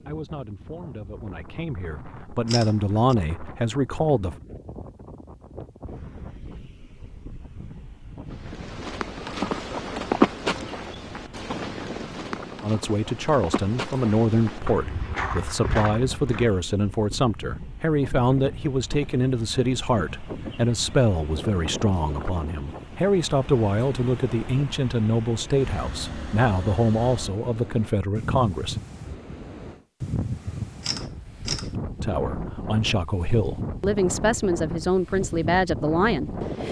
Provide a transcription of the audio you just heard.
I was not informed of it when I came here, but Madame Delaunay has recalled the... on its way to Charleston from a northern port with supplies for the garrison in Fort Sumter. Harry found that he was taken into the city's heart, and a spell was very strong upon him. Harry stopped a while to look at the ancient and noble State House, now the home also of the Confederate Congress Tower on Shockoe Hill. Living specimens of his own princely badge of the lion.